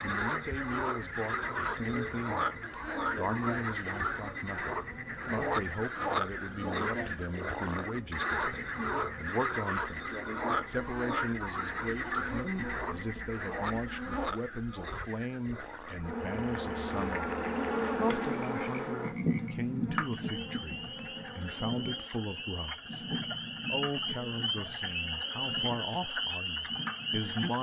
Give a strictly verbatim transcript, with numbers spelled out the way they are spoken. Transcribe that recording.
When the midday meal was brought, the same thing happened. Darnley and his wife got nothing, but they hoped that it would be made up to them when the wages were paid, and worked on fast. Separation was as great to him as if they had marched with weapons of flame and banners of sunlight. Lost in our hunger, he came to a fig tree, and found it full of grubs. Oh, Carol Gossain, how far off are you? Is my